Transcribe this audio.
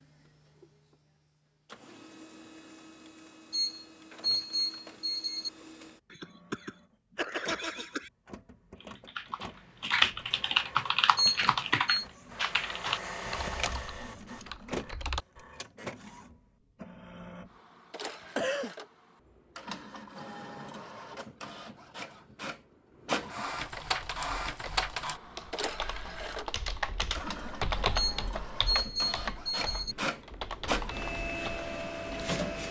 (no speech)